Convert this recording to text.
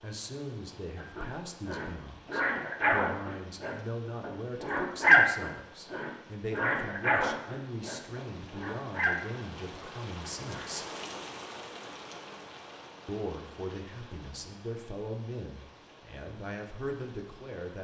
As soon as they have passed these bounds, their minds know not where to fix themselves, and they often rush unrestrained beyond the range of common sense, or for the happiness of their fellow men; and I have heard them declare that